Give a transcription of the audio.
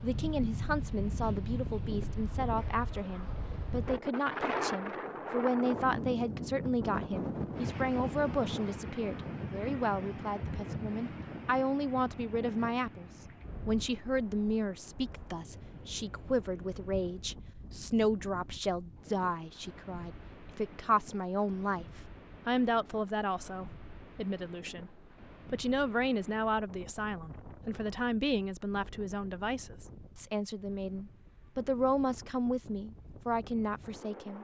The king and his huntsmen saw the beautiful beast and set off after him, but they could not catch him, for when they thought they had certainly got him, he sprang over a bush and disappeared. "Very well," replied the peasant woman. "I only want to be rid of my apples." When she heard the mirror speak thus, she quivered with rage. "Snowdrop shall die," she cried, "if it costs my own life." "I am doubtful of that also," admitted Lucian. "But you know Vrain is now out of the asylum, and for the time being has been left to his own devices," answered the maiden. "But the roe must come with me, for I cannot forsake him."